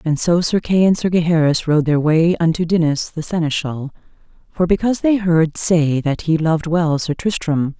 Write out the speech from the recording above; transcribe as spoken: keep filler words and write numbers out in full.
And so Sir Kay and Sir Gaheris rode their way unto Dinas the seneschal, for because they heard say that he loved well Sir Tristram,